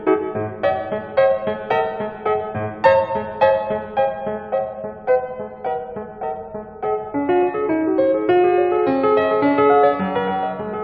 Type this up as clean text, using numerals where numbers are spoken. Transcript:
(no speech)